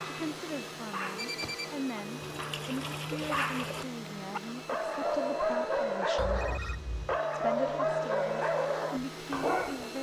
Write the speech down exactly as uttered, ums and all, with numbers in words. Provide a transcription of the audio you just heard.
He considered for a moment, and then, in a spirit of enthusiasm, accepted the proposition, suspended hostilities, and became a